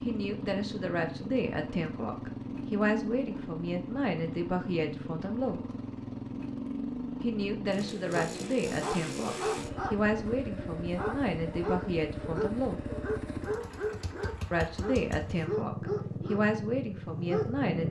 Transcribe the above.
He knew that I should arrive today at 10 o'clock. He was waiting for me at mine at the Barrière de Fontainebleau. He knew that I should arrive today at 10 o'clock. He was waiting for me at mine at the Barrière de Fontainebleau. Arrive today at 10 o'clock. He was waiting for me at 9 at